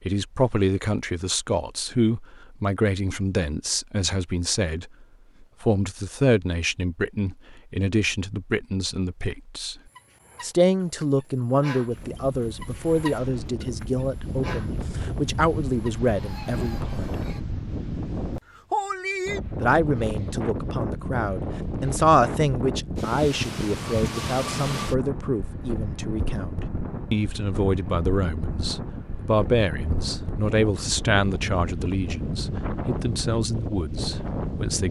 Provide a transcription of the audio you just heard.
It is properly the country of the Scots, who, migrating from thence, as has been said, formed the third nation in Britain, in addition to the Britons and the Picts. Staying to look and wonder with the others before the others did his gillet open, which outwardly was red in every part. Holy! But I remained to look upon the crowd, and saw a thing which I should be afraid without some further proof even to recount. Received and avoided by the Romans, the barbarians, not able to stand the charge of the legions, hid themselves in the woods, whence they